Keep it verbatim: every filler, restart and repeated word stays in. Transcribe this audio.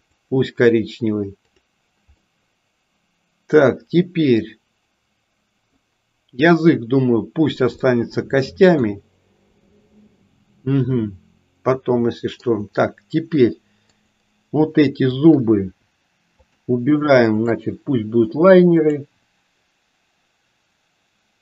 Пусть коричневый. Так, теперь язык, думаю, пусть останется костями. Угу. Потом, если что. Так, теперь вот эти зубы убираем, значит, пусть будут лайнеры.